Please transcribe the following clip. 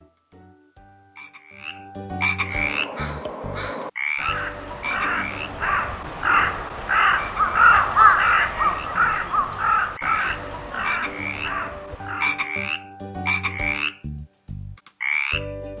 (no speech)